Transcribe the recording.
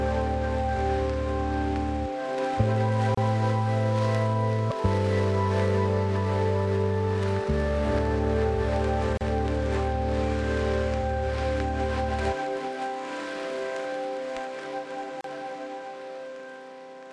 (no speech)